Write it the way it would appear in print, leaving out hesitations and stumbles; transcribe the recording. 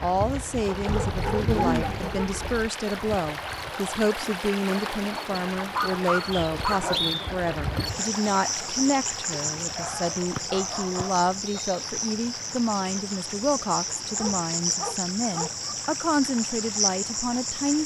All the savings of a frugal life had been dispersed at a blow. His hopes of being an independent farmer were laid low, possibly forever. He did not connect her with the sudden aching love that he felt for Edie, the mind of Mr. Wilcox to the minds of some men. A concentrated light upon a tiny